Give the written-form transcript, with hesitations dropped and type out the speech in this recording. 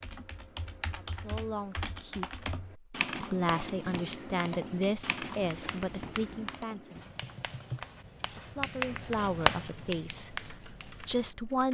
So long to keep. Alas, I understand that this is but a fleeting phantom, a fluttering flower of a face, just one